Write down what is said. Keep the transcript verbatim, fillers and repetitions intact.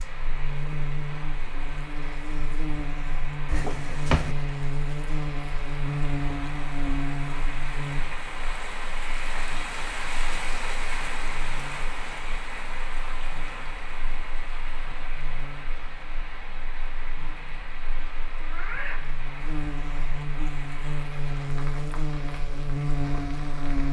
(no speech)